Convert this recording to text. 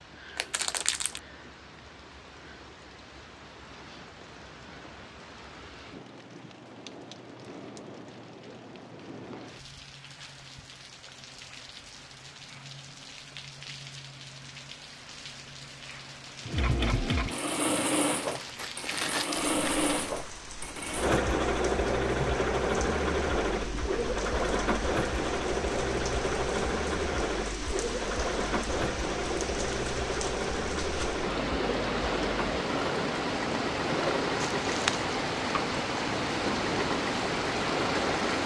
(no speech)